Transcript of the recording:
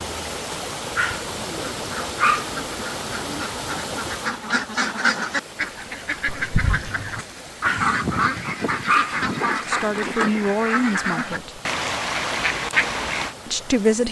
Started for New Orleans market to visit